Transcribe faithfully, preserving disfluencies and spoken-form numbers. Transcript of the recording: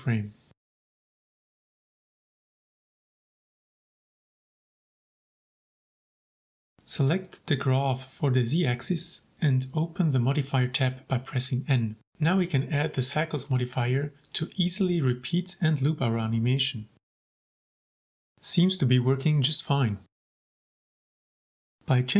frame. Select the graph for the z-axis and open the modifier tab by pressing N. Now we can add the cycles modifier to easily repeat and loop our animation. Seems to be working just fine. By changing